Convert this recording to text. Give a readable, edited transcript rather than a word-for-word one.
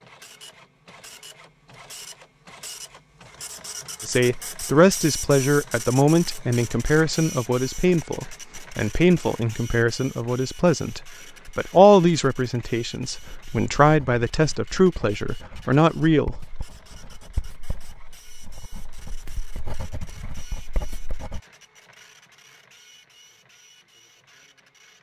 Say, the rest is pleasure at the moment and in comparison of what is painful, and painful in comparison of what is pleasant. But all these representations, when tried by the test of true pleasure, are not real.